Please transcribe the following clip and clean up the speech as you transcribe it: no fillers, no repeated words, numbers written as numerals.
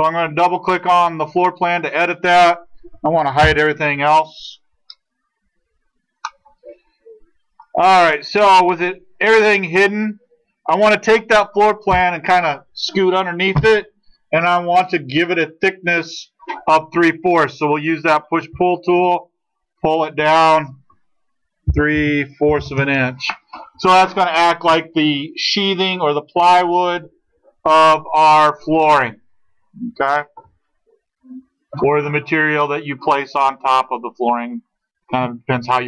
So I'm going to double click on the floor plan to edit that. I want to hide everything else. Alright, so with everything hidden, I want to take that floor plan and kind of scoot underneath it, and I want to give it a thickness of 3/4. So we'll use that push-pull tool, pull it down 3/4 of an inch. So that's going to act like the sheathing or the plywood of our flooring, okay? Or the material that you place on top of the flooring. Kind of depends how you